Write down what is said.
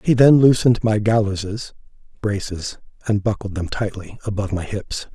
He then loosened my gallowses, braces, and buckled them tightly above my hips.